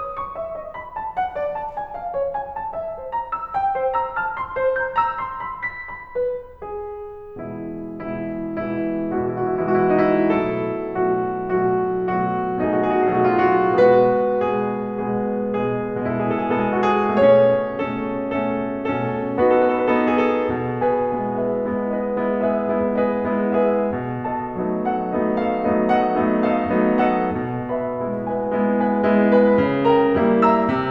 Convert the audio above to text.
(no speech)